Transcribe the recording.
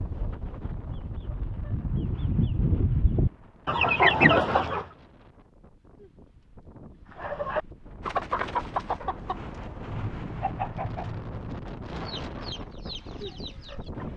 (no speech)